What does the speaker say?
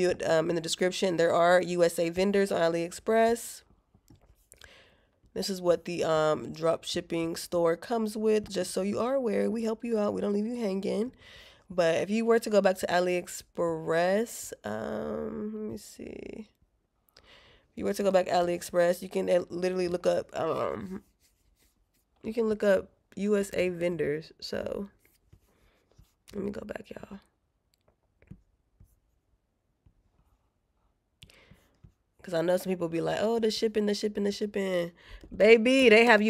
in the description. There are USA vendors on AliExpress. This is what the drop shipping store comes with, just so you are aware. We help you out. We don't leave you hanging. But if you were to go back to AliExpress, let me see. If you were to go back to AliExpress, you can literally look up, you can look up USA vendors. So let me go back, y'all. Because I know some people be like, oh, the shipping. Baby, they have